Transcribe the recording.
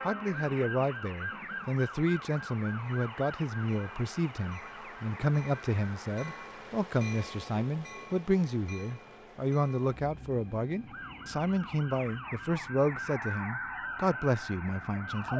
Hardly had he arrived there than the 3 gentlemen who had got his mule perceived him, and coming up to him said, "Welcome, Mr. Simon, what brings you here? Are you on the look out for a bargain?" Simon came by. The first rogue said to him, "God bless you, my fine gentleman.